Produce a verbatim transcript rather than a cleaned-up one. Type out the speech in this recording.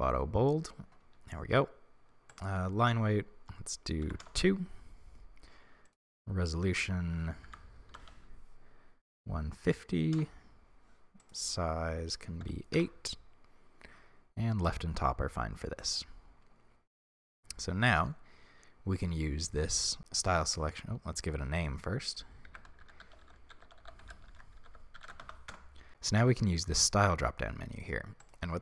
auto bold. There we go. Uh, line weight, let's do two. Resolution one fifty. Size can be eight. And left and top are fine for this. So now we can use this style selection. Oh, let's give it a name first. So now we can use this style drop-down menu here. And what